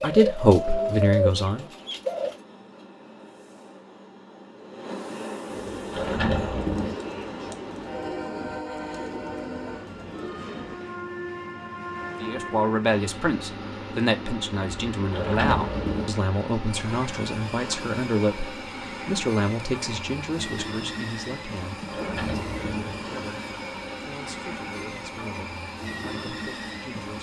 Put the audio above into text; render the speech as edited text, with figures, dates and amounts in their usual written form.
I did hope Venerian goes on. While rebellious prince, then that pinch-nosed gentleman would allow. Mrs. Lamel opens her nostrils and bites her underlip. Mr. Lamel takes his gingerous whiskers in his left hand.